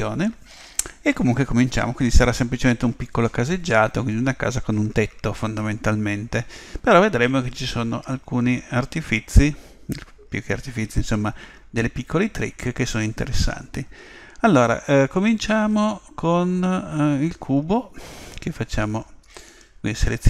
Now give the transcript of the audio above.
e comunque cominciamo. Quindi sarà semplicemente un piccolo caseggiato, quindi una casa con un tetto fondamentalmente, però vedremo che ci sono alcuni artifizi, più che artifizi, insomma delle piccoli trick che sono interessanti. Allora cominciamo con il cubo che facciamo, quindi selezioniamo